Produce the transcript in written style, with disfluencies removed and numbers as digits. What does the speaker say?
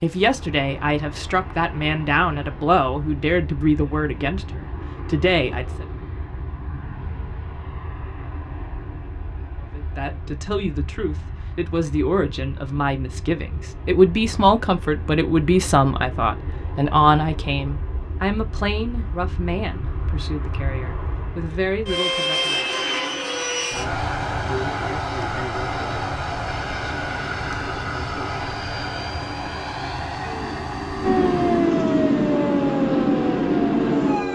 If yesterday I'd have struck that man down at a blow who dared to breathe a word against her, today I'd say that, to tell you the truth, it was the origin of my misgivings. It would be small comfort, but it would be some, I thought, and on I came. I am a plain, rough man, pursued the carrier, with very little to recollect.